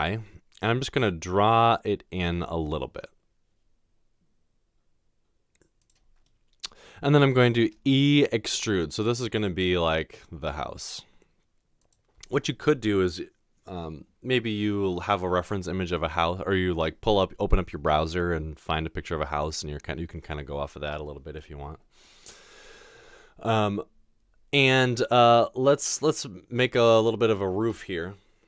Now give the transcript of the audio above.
and I'm just going to draw it in a little bit. And then I'm going to extrude. So this is going to be like the house. What you could do is maybe you have a reference image of a house, or you like open up your browser and find a picture of a house, and you can kind of go off of that a little bit if you want. Let's make a little bit of a roof here.